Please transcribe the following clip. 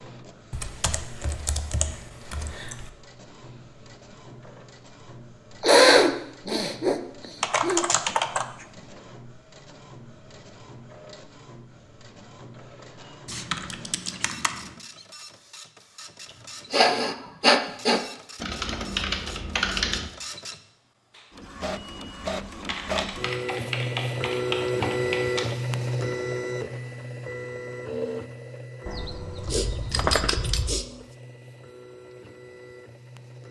(no speech)